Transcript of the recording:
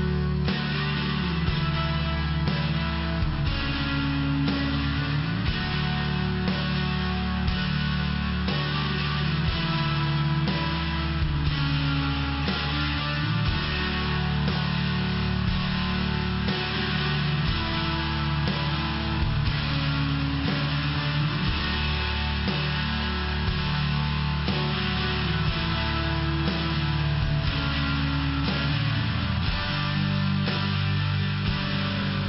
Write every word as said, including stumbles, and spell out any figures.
(no speech)